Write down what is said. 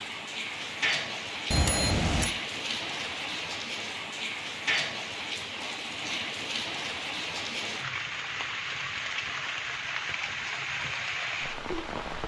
(no speech)